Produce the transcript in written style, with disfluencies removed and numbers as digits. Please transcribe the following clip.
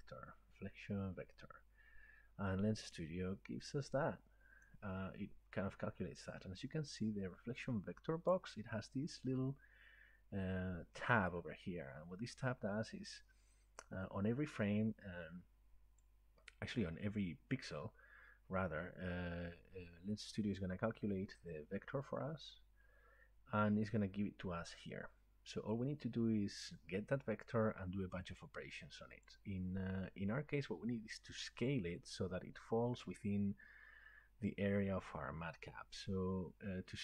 vector, flexion vector. And Lens Studio gives us that. It kind of calculates that. And as you can see, the reflection vector box, it has this little tab over here. And what this tab does is on every frame, actually on every pixel, rather, Lens Studio is going to calculate the vector for us, and it's going to give it to us here. So all we need to do is get that vector and do a bunch of operations on it. In our case, what we need is to scale it so that it falls within the area of our matcap. So to